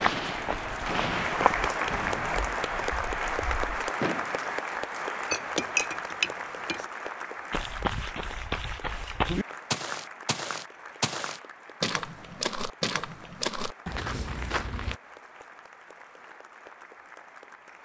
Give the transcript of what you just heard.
(no speech)